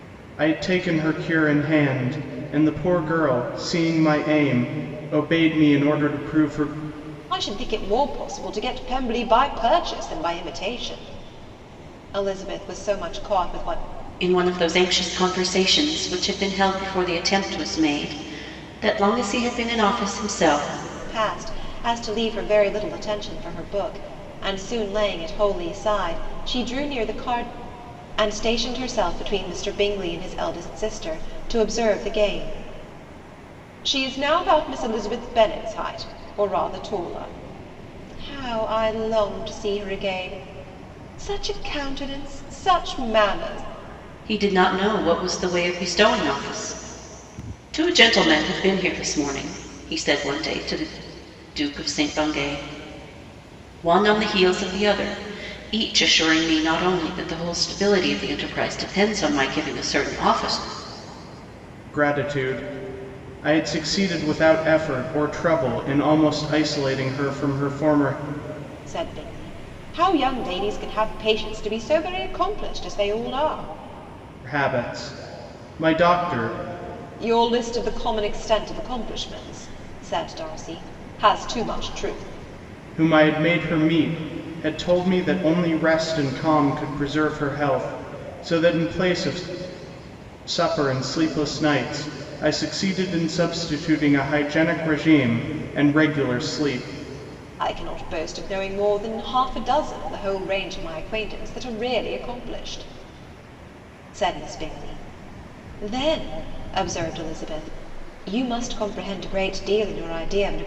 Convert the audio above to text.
I had taken her cure in hand, and the poor girl, seeing my aim, obeyed me in order to prove her... I should think it more possible to get to Pemberley by purchase than by imitation. Elizabeth was so much caught with what... In one of those anxious conversations which had been held before the attempt was made, that long as he had been in office himself... Passed, as to leave her very little attention for her book, and soon laying it wholly aside, she drew near the card... and stationed herself between Mr. Bingley and his eldest sister, to observe the game. She is now about Miss Elizabeth Bennet's height, or rather taller. How I long to see her again! Such a countenance, such manners! He did not know what was the way of bestowing office. 2 gentlemen have been here this morning, he said one day to the Duke of St. Bungay, one on the heels of the other, each assuring me not only that the whole stability of the enterprise depends on my giving a certain office. Gratitude. I had succeeded without effort or trouble in almost isolating her from her former... said Bingley. How young ladies can have patience to be so very accomplished as they all are. Habits. My doctor... Your list of the common extent of accomplishments, said Darcy, has too much truth. Whom I had made her meet, had told me that only rest and calm could preserve her health, so that in place of supper and sleepless nights, I succeeded in substituting a hygienic regime and regular sleep. I cannot boast of knowing more than half a dozen of the whole range of my acquaintance that are really accomplished, said Miss Bingley. Then, observed Elizabeth, you must comprehend a great deal in your idea of an